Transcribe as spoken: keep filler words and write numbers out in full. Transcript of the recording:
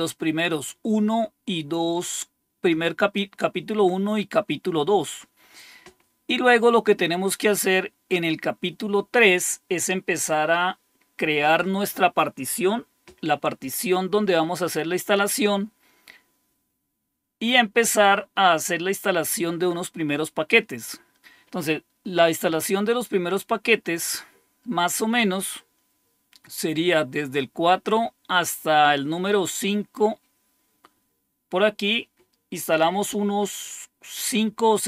los primeros uno y dos, primer capi, capítulo uno y capítulo dos. Y luego lo que tenemos que hacer en el capítulo tres es empezar a crear nuestra partición, la partición donde vamos a hacer la instalación y empezar a hacer la instalación de unos primeros paquetes. Entonces, la instalación de los primeros paquetes más o menos sería desde el cuatro hasta el número cinco. Por aquí instalamos unos cinco o